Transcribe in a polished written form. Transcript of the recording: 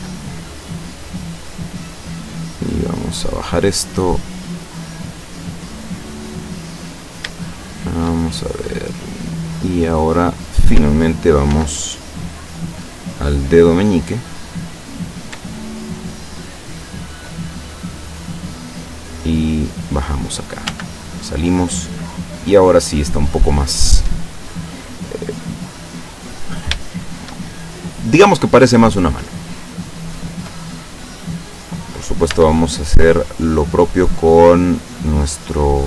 Y vamos a bajar esto. Vamos a ver. Y ahora finalmente vamos al dedo meñique. Y bajamos acá. Salimos. Y ahora sí está un poco más... digamos que parece más una mano. Por supuesto vamos a hacer lo propio con nuestro